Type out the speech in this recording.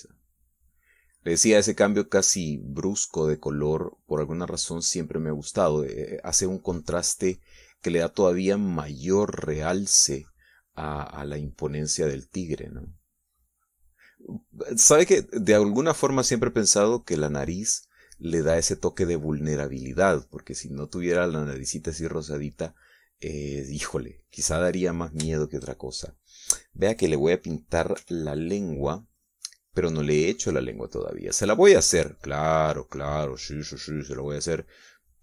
Le decía, ese cambio casi brusco de color, por alguna razón siempre me ha gustado. Hace un contraste que le da todavía mayor realce a la imponencia del tigre, ¿no? ¿Sabe que de alguna forma siempre he pensado que la nariz le da ese toque de vulnerabilidad? Porque si no tuviera la naricita así rosadita, híjole, quizá daría más miedo que otra cosa. Vea que le voy a pintar la lengua, pero no le he hecho la lengua todavía. Se la voy a hacer, claro, sí, se la voy a hacer.